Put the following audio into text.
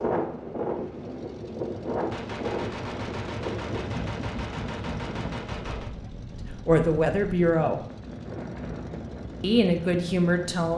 Or the Weather Bureau. In a good-humored tone.